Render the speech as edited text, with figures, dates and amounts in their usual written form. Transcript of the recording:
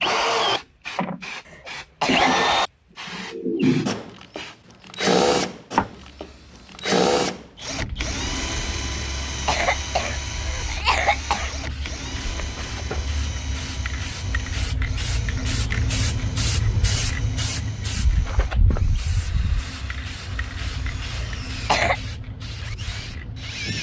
(no speech)